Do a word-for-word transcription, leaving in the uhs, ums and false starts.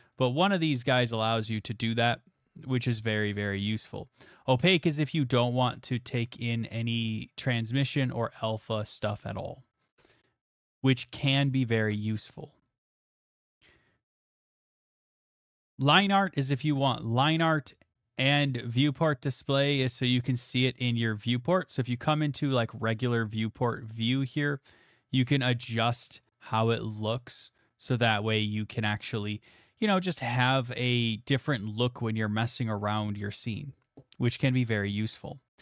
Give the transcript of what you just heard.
But one of these guys allows you to do that, which is very, very useful. Opaque is if you don't want to take in any transmission or alpha stuff at all, which can be very useful. Line art is if you want line art and viewport display is so you can see it in your viewport. So if you come into like regular viewport view here, you can adjust how it looks. So that way you can actually, you know, just have a different look when you're messing around your scene, which can be very useful.